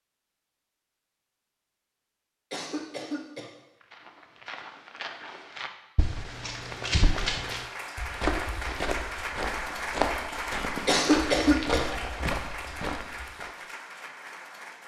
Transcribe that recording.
(no speech)